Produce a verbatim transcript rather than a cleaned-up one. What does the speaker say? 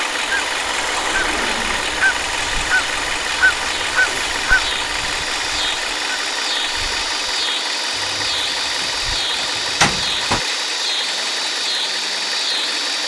(no speech)